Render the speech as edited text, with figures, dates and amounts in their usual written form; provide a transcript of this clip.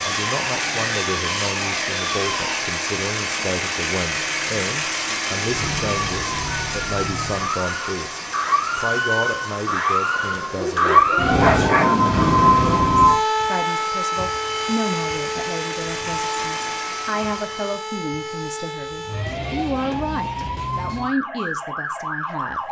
I do not much wonder there are no news from the Baltic, considering the state of the wind, and, unless it changes, it may be some time first. Pray God it may be good when it does arrive. Sighed Miss Percival. No matter, that Lady Delacour's excuse. I have a fellow feeling for Mr. Hervey. You are right. That wine is the best I have.